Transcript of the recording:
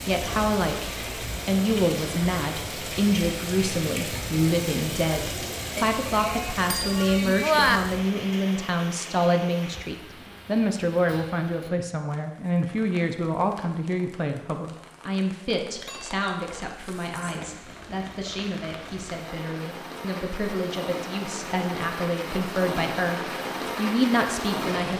yet tower-like, and Ewell was mad, injured gruesomely, living dead. 5 o'clock had passed when they emerged upon the New England town's stolid Main Street. Then Mr. Lorry will find you a place somewhere, and in a few years we will all come to hear you play in public. I am fit, sound except for my eyes. That's the shame of it, he said bitterly, and of the privilege of its use as an accolade conferred by her. You need not speak when I have